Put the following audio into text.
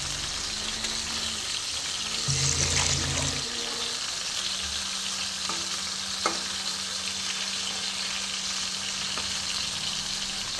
(no speech)